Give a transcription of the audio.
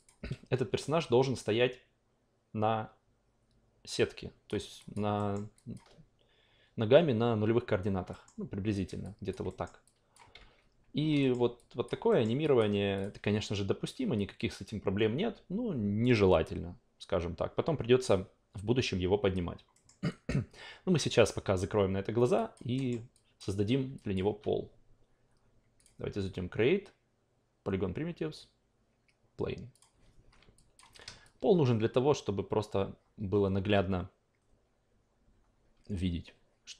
этот персонаж должен стоять на сетке, то есть ногами на нулевых координатах, ну, приблизительно, где-то вот так. И вот такое анимирование, это, конечно же, допустимо, никаких с этим проблем нет, но нежелательно, скажем так. Потом придется в будущем его поднимать. Ну, мы сейчас пока закроем на это глаза и создадим для него пол. Давайте зайдем Create, Polygon Primitives, Plane. Пол нужен для того, чтобы просто было наглядно видеть,